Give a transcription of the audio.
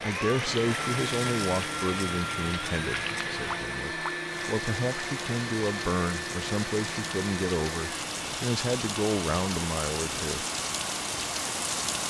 I dare say she has only walked further than she intended, said Gimli. Or perhaps she came to a burn, or someplace she couldn't get over, and has had to go round a mile or two.